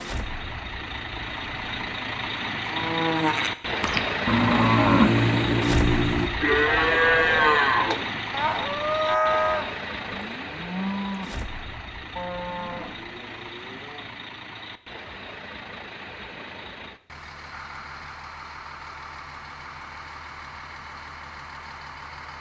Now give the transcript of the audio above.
(no speech)